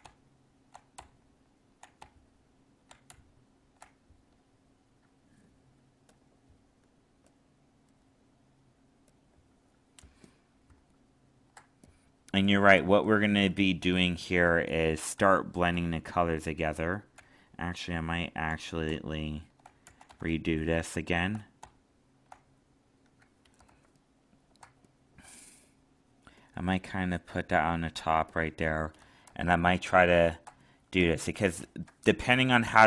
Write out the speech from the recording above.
And you're right, what we're going to be doing here is start blending the colors together. Actually, I might actually redo this again. I might kind of put that on the top right there. And I might try to do this because depending on how